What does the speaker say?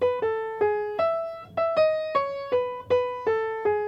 (no speech)